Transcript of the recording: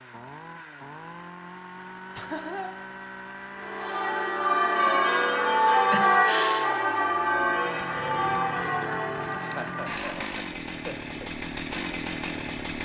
(no speech)